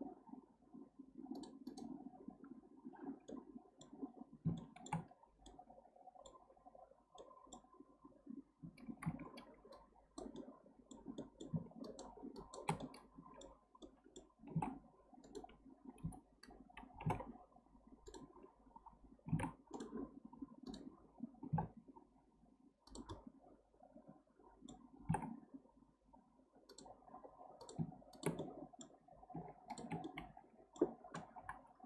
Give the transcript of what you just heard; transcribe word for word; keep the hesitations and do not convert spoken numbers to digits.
(no speech)